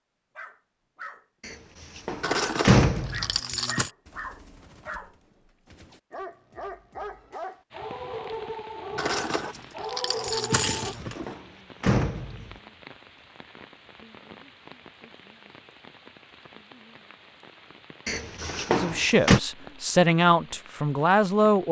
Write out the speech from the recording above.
Of ships setting out from Glasgow